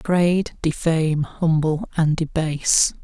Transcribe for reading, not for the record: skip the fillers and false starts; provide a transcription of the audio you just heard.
degrade, defame, humble and debase.